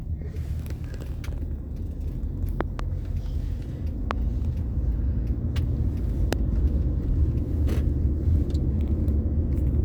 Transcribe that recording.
(no speech)